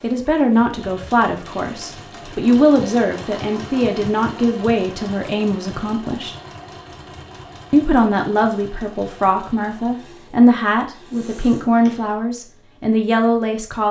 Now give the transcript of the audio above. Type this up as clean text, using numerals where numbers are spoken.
It is better not to go flat, of course, but you will observe that Anthea did not give way till her aim was accomplished. You put on that lovely purple frock, Martha, and the hat with the pink cornflowers, and the yellow lace collar